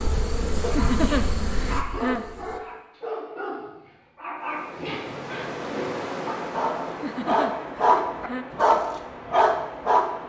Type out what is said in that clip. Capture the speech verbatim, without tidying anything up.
(no speech)